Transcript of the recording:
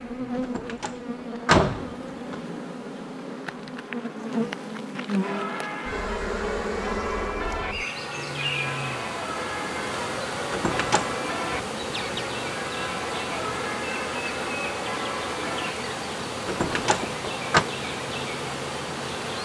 (no speech)